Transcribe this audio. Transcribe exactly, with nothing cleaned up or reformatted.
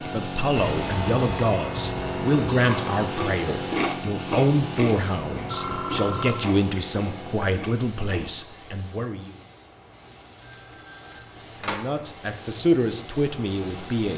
The Palo and Yellow Gods will grant our prayer. Your own boarhounds shall get you into some quiet little place and worry you. And not as the suitors twit me with being